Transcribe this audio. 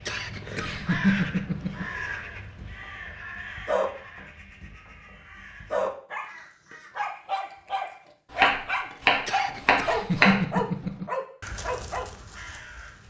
(no speech)